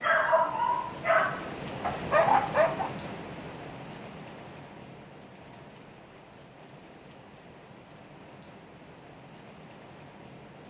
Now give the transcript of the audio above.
(no speech)